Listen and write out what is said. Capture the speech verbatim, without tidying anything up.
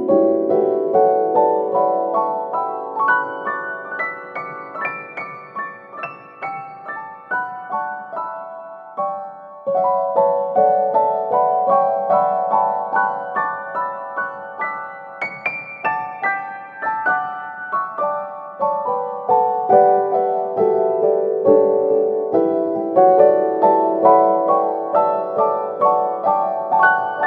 (no speech)